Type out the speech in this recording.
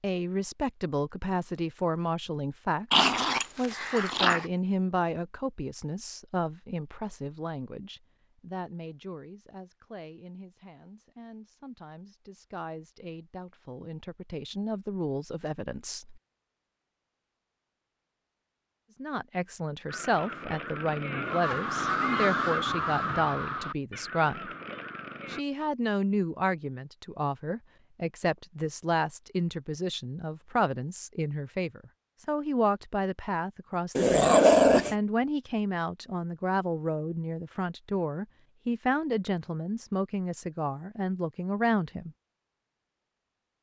A respectable capacity for marshalling facts was fortified in him by a copiousness of impressive language that made juries as clay in his hands and sometimes disguised a doubtful interpretation of the rules of evidence. She was not excellent herself at the writing of letters, and therefore she got Dolly to be the scribe. She had no new argument to offer, except this last interposition of Providence in her favor. So he walked by the path across the bridge, and when he came out on the gravel road near the front door, he found a gentleman smoking a cigar and looking around him.